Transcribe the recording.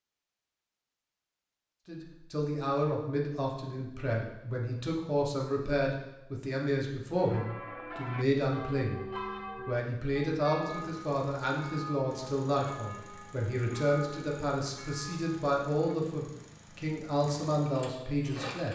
Till the hour of mid afternoon prayer, when he took horse and repaired, with the Emirs before him, to the Meydan plain, where he played at arms with his father and his lords till nightfall, when he returned to the palace, preceded by all the King Al Samandal's pages fled.